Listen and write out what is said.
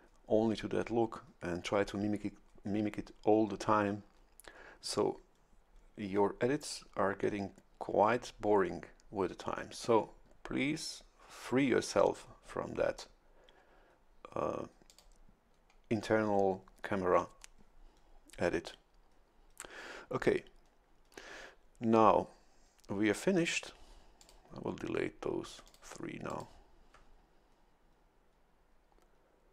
only to that look and try to mimic it all the time. So your edits are getting quite boring with the time. So please free yourself from that internal camera edit. Okay, now we are finished. I will delete those 3 now.